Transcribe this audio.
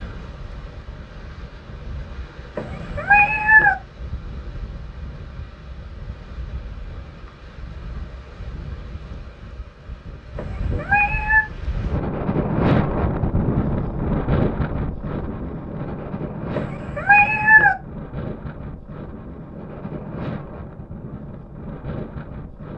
(no speech)